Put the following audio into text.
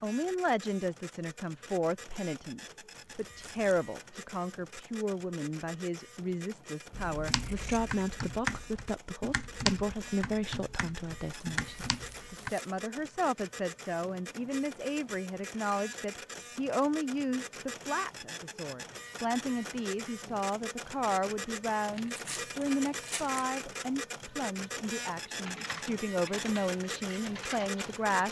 Only in legend does the sinner come forth penitent, but terrible, to conquer pure women by his resistless power. Lestrade mounted the box, lifted up the horse, and brought us in a very short time to our destination. The stepmother herself had said so, and even Miss Avery had acknowledged that he only used the flat of the sword. Glancing at these, he saw that the car would be round during the next 5 and plunged into action, stooping over the mowing machine and playing with the grass